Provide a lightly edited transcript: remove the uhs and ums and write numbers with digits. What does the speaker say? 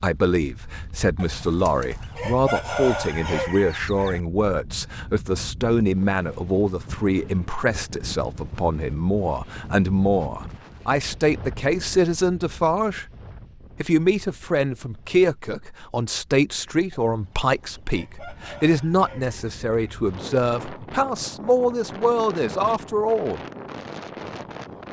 "I believe," said Mr. Lorry, rather halting in his reassuring words, as the stony manner of all the three impressed itself upon him more and more. "I state the case, Citizen Defarge. If you meet a friend from Keokuk on State Street or on Pike's Peak, it is not necessary to observe how small this world is after all.